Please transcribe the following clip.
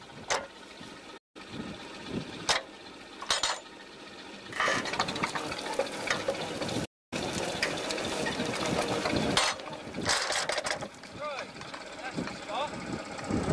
(no speech)